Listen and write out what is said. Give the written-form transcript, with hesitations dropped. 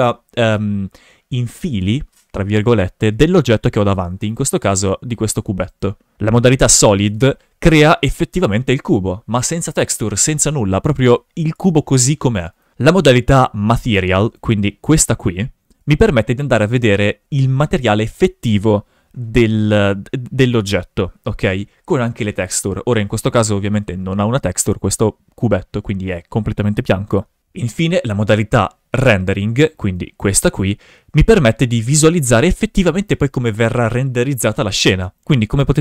infili, tra virgolette, dell'oggetto che ho davanti, in questo caso di questo cubetto. La modalità Solid crea effettivamente il cubo, ma senza texture, senza nulla, proprio il cubo così com'è. La modalità Material, quindi questa qui, mi permette di andare a vedere il materiale effettivo dell'oggetto, ok? Con anche le texture. Ora in questo caso ovviamente non ha una texture questo cubetto, quindi è completamente bianco. Infine la modalità Rendering, quindi questa qui, mi permette di visualizzare effettivamente poi come verrà renderizzata la scena. Quindi come potete